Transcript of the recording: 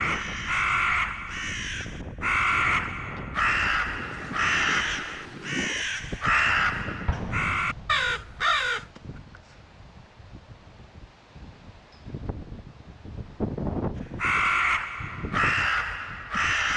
(no speech)